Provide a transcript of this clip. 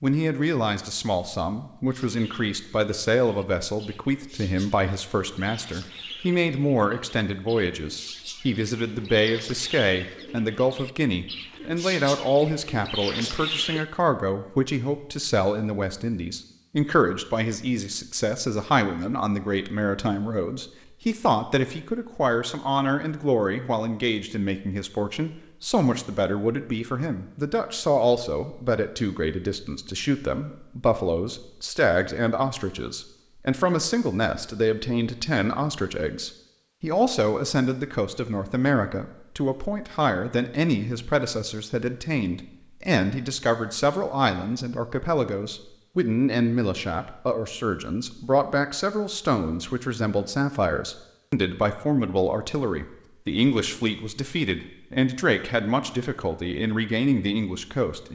When he had realized a small sum, which was increased by the sale of a vessel bequeathed to him by his first master, he made more extended voyages. He visited the Bay of Biscay and the Gulf of Guinea, and laid out all his capital in purchasing a cargo which he hoped to sell in the West Indies. Encouraged by his easy success as a highwayman on the great maritime roads, he thought that if he could acquire some honor and glory while engaged in making his fortune, so much the better would it be for him. The Dutch saw also, but at too great a distance to shoot them, buffaloes, stags, and ostriches, and from a single nest they obtained 10 ostrich eggs. He also ascended the coast of North America to a point higher than any his predecessors had attained, and he discovered several islands and archipelagos. Witten and Millishap, or surgeons, brought back several stones which resembled sapphires, defended by formidable artillery. The English fleet was defeated, and Drake had much difficulty in regaining the English coast